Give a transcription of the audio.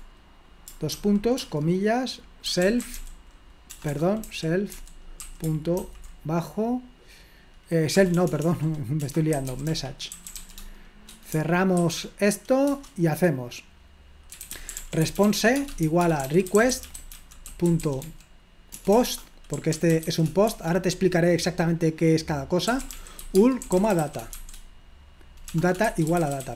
2 puntos, comillas, self punto bajo, self no, perdón, me estoy liando, message. Cerramos esto y hacemos response igual a request punto post, porque este es un post, ahora te explicaré exactamente qué es cada cosa, ul, data, data igual a data.